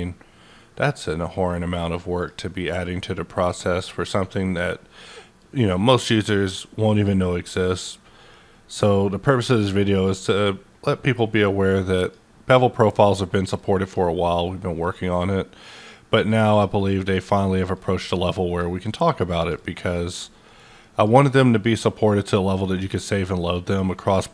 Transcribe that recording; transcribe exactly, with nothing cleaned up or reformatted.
That's an abhorrent amount of work to be adding to the process for something that, you know, most users won't even know exists. So the purpose of this video is to let people be aware that bevel profiles have been supported for a while. We've been working on it, but now I believe they finally have approached a level where we can talk about it, because I wanted them to be supported to a level that you could save and load them across